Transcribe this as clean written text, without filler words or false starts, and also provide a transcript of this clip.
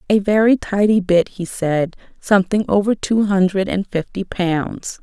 "A very tidy bit," he said, "something over 250 pounds.